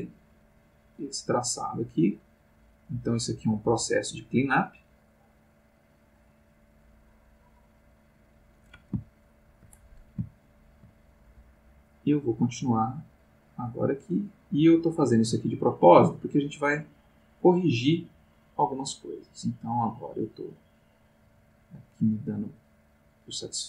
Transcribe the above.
esse traçado aqui. Então isso aqui é um processo de cleanup. E eu vou continuar agora aqui. E eu estou fazendo isso aqui de propósito, porque a gente vai corrigir algumas coisas. Então agora eu estou aqui me dando por satisfeito.